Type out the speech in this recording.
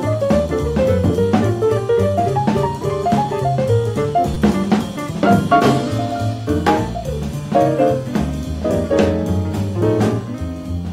(no speech)